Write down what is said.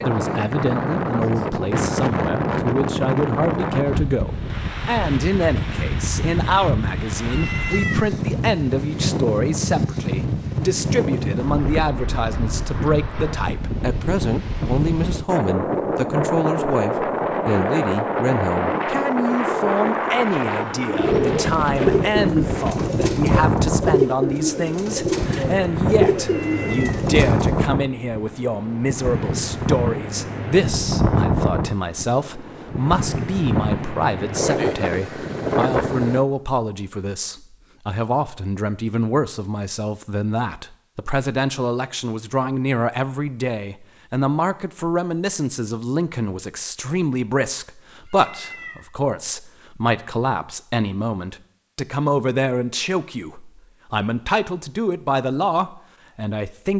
There was evidently an old place somewhere to which I would hardly care to go. And in any case, in our magazine, we print the end of each story separately, distributed among the advertisements to break the type. At present, only Mrs. Holman, the controller's wife, and Lady Renholm. Can you form any idea of the time and thought that we have to spend on these things? And yet, you dare to come in here with your miserable stories. This, I thought to myself, must be my private secretary. I offer no apology for this. I have often dreamt even worse of myself than that. The presidential election was drawing nearer every day, and the market for reminiscences of Lincoln was extremely brisk, but, of course, might collapse any moment. To come over there and choke you. I'm entitled to do it by the law, and I think